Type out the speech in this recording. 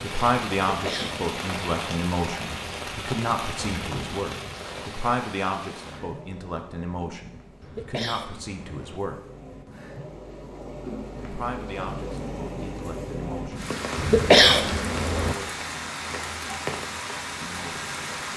Deprived of the objects of, quote, intellect and emotion, he could not proceed to his work. Deprived of the objects of, quote, intellect and emotion, he could not proceed to his work. Deprived of the objects of, quote, intellect and emotion.